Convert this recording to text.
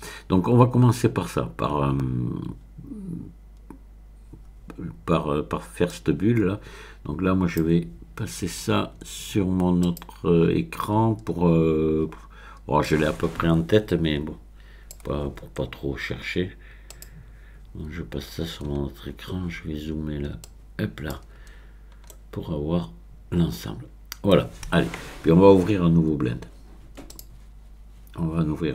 Donc on va commencer par ça, par faire cette bulle là. Donc là moi je vais passer ça sur mon autre écran pour oh, je l'ai à peu près en tête, mais bon, pour pas trop chercher. Donc je passe ça sur mon autre écran, je vais zoomer là, hop là, pour avoir l'ensemble. Voilà, allez, puis on va ouvrir un nouveau blend. On va en ouvrir